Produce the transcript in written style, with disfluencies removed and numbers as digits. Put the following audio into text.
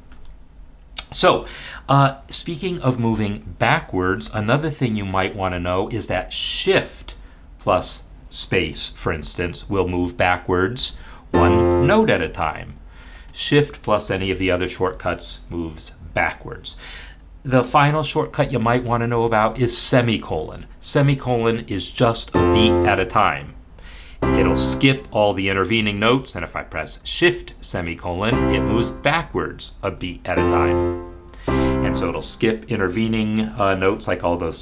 So, speaking of moving backwards, another thing you might want to know is that shift plus space, for instance, will move backwards one note at a time. Shift plus any of the other shortcuts moves backwards. The final shortcut you might want to know about is semicolon. Semicolon is just a beat at a time. It'll skip all the intervening notes, and if I press Shift semicolon, it moves backwards a beat at a time. And so it'll skip intervening notes like all those